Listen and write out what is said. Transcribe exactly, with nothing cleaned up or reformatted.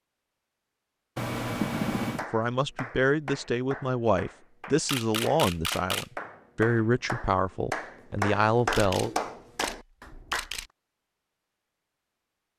For I must be buried this day with my wife. This is the law in this island, very rich and powerful, and the Isle of Bell